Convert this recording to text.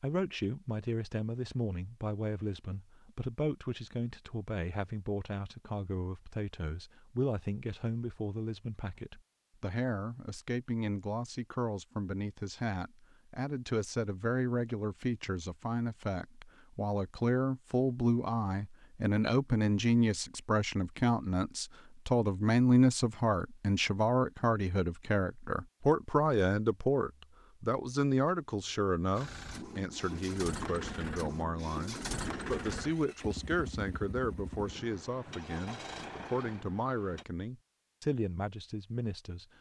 I wrote you, my dearest Emma, this morning, by way of Lisbon, but a boat which is going to Torbay, having brought out a cargo of potatoes, will, I think, get home before the Lisbon packet. The hair, escaping in glossy curls from beneath his hat, added to a set of very regular features a fine effect, while a clear, full blue eye, and an open, ingenious expression of countenance, told of manliness of heart and chivalric hardihood of character. "Port Praya and a port. That was in the articles, sure enough," answered he who had questioned Bill Marline. "But the Sea Witch will scarce anchor there before she is off again, according to my reckoning." Sicilian Majesty's ministers